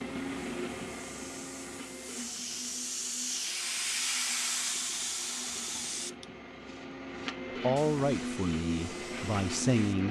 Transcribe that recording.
all rightfully by saying